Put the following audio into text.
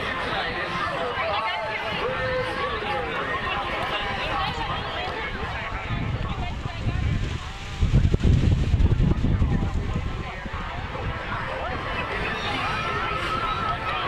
(no speech)